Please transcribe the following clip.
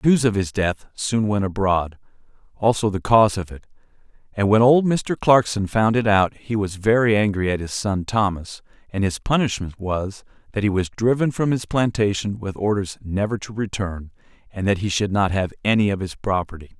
News of his death soon went abroad, also the cause of it, and when old Mr. Clarkson found it out, he was very angry at his son Thomas, and his punishment was that he was driven from his plantation with orders never to return, and that he should not have any of his property.